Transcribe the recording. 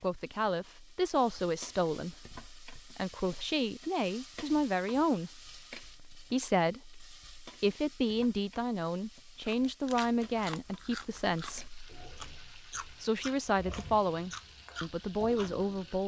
Quoth the Caliph, "This also is stolen." And quoth she, "Nay, 'tis my very own." He said, "If it be indeed thine own, change the rhyme again, and keep the sense." So she recited the following: But the boy was over bold.